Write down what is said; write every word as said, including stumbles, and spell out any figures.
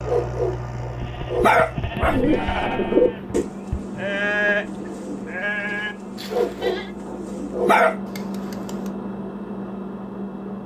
(no speech)